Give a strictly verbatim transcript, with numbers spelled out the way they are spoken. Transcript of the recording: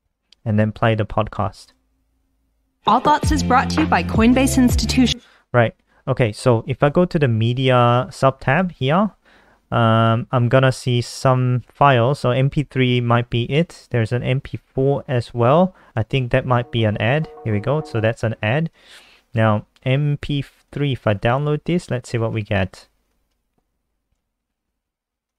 and then play the podcast. All Thoughts is brought to you by Coinbase Institution. Right. Okay, so if I go to the media sub-tab here, um, I'm gonna see some files. So M P three might be it. There's an M P four as well. I think that might be an ad. Here we go. So that's an ad. Now, M P three, if I download this, let's see what we get.